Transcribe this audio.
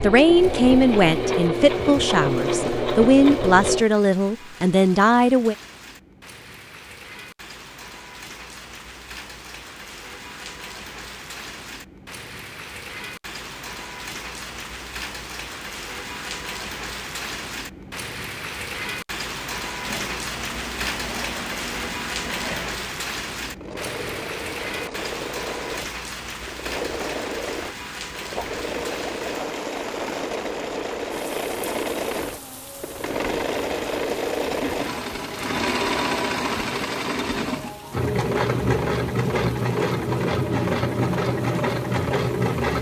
The rain came and went in fitful showers. The wind blustered a little and then died away.